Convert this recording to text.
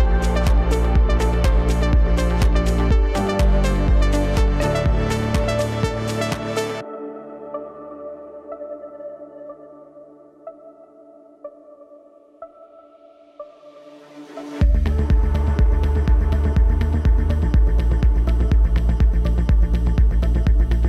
(no speech)